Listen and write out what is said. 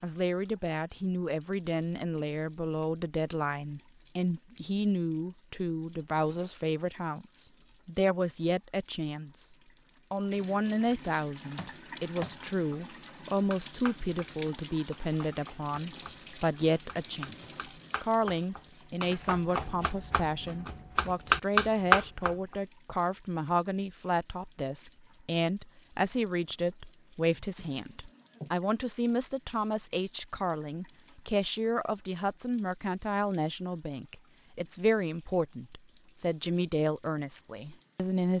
As Larry the Bat, he knew every den and lair below the dead line, and he knew, too, the Wowzer's favorite hounds. There was yet a chance. Only 1 in 1,000. It was true, almost too pitiful to be depended upon, but yet a chance. Carling, in a somewhat pompous fashion, walked straight ahead toward the carved mahogany flat-top desk, and, as he reached it, waved his hand. "I want to see Mr. Thomas H. Carling, cashier of the Hudson Mercantile National Bank. It's very important," said Jimmie Dale earnestly. In his